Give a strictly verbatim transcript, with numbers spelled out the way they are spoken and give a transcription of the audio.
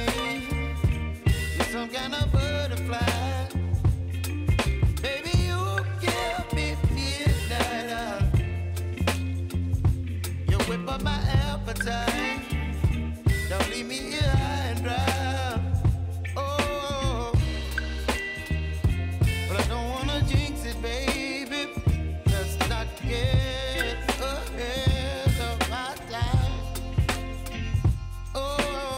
some kind of butterfly. Baby, you give me midnight. You whip up my appetite. Don't leave me here high and dry. Oh, but I don't wanna jinx it, baby. Let's not get ahead of my time. Oh.